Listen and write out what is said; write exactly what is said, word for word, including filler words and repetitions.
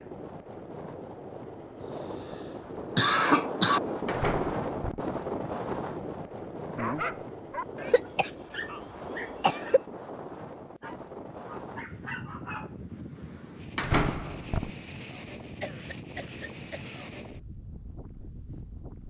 (no speech)